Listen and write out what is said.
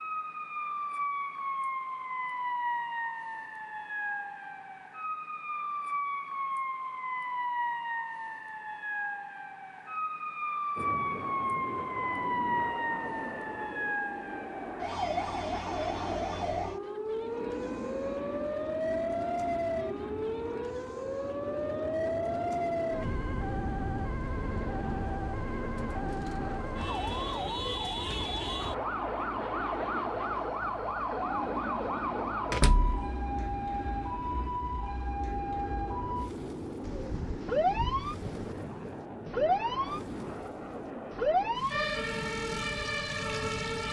(no speech)